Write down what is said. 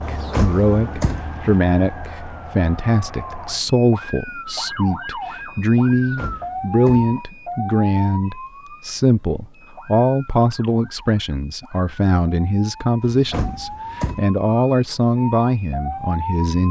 heroic, dramatic, fantastic, soulful, sweet, dreamy, brilliant, grand, simple. All possible expressions are found in his compositions, and all are sung by him on his